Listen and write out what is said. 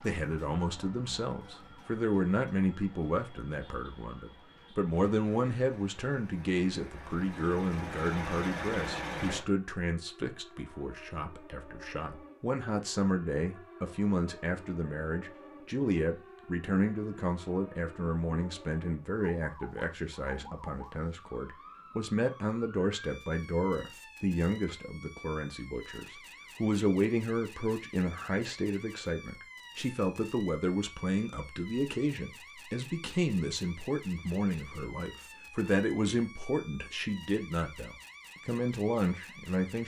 They had it almost to themselves, for there were not many people left in that part of London. But more than one head was turned to gaze at the pretty girl in the garden-party dress, who stood transfixed before shop after shop. One hot summer day, a few months after the marriage, Juliet, returning to the consulate after a morning spent in very active exercise upon a tennis court, was met on the doorstep by Dora, the youngest of the Clarency butchers, who was awaiting her approach in a high state of excitement. She felt that the weather was playing up to the occasion, as became this important morning of her life, for that it was important she did not doubt. Come in to lunch, and I think